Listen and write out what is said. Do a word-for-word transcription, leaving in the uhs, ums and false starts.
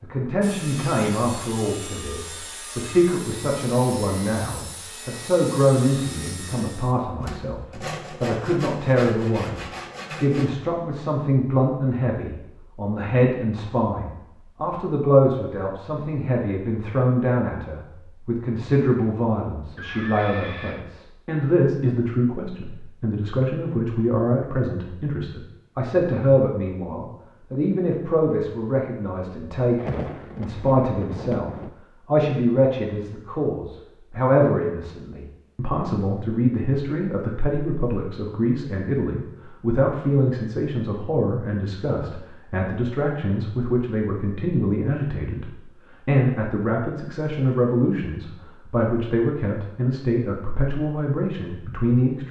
The contention came after all to this. The secret was such an old one now, had so grown into me and become a part of myself, that I could not tear it away. He had been struck with something blunt and heavy, on the head and spine. After the blows were dealt, something heavy had been thrown down at her, with considerable violence, as she lay on her face. And this is the true question, in the discussion of which we are at present interested. I said to Herbert, meanwhile, that even if Provis were recognised and taken, in spite of himself, I should be wretched as the cause, however innocently. Impossible to read the history of the petty republics of Greece and Italy without feeling sensations of horror and disgust at the distractions with which they were continually agitated, and at the rapid succession of revolutions by which they were kept in a state of perpetual vibration between the extremes.